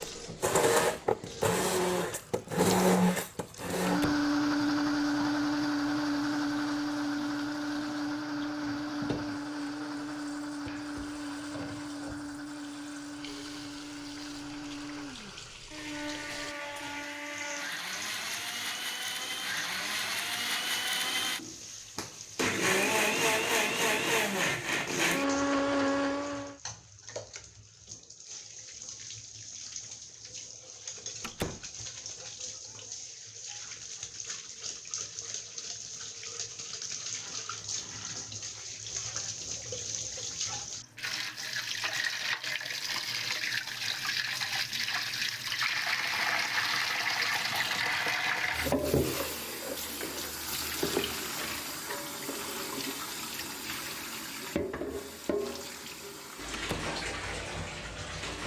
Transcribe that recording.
(no speech)